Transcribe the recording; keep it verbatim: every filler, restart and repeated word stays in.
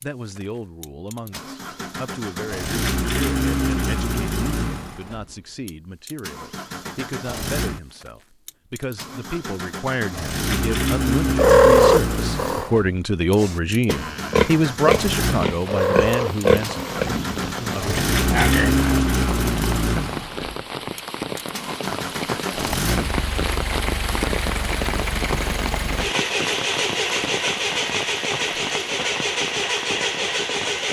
That was the old rule among us. Up to a very recent period, an educated could not succeed materially. He could not better himself, because the people required him to give unlimited free service, according to the old regime. He was brought to Chicago by the man who ransomed him.